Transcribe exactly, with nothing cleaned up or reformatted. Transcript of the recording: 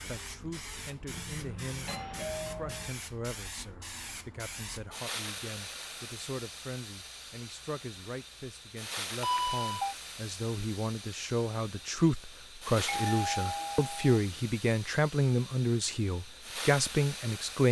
That truth entered into him and crushed him forever, sir, the captain said hotly again, with a sort of frenzy, and he struck his right fist against his left palm, as though he wanted to show how the truth crushed Ilusha. With fury, he began trampling them under his heel, gasping and exclaiming.